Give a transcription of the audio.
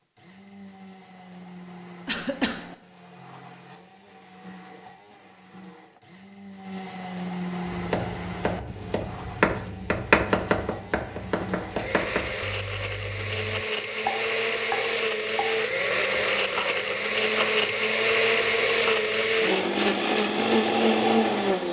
(no speech)